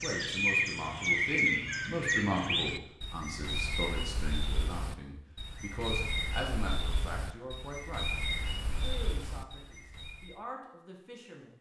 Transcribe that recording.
Well, it's the most remarkable thing. Most remarkable, answered the stolid stranger, laughing, because, as a matter of fact, you are quite right. Really, Socrates, the art of the fisherman